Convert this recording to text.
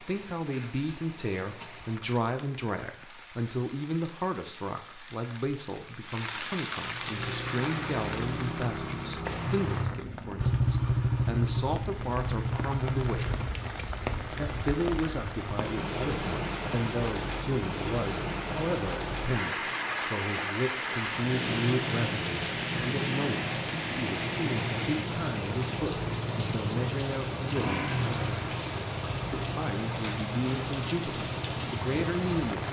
Think how they beat and tear, and drive and drag, until even the hardest rock, like basalt, becomes honeycombed into strange galleries and passages, Fingal's Cave, for instance, and the softer parts are crumbled away. That Billy was occupied with other thoughts than those of tuning was, however, apparent, for his lips continued to move rapidly, and at moments he was seen to beat time with his foot, as though measuring out the rhythm of the dance. The time would be due until Jupiter, the great Arminius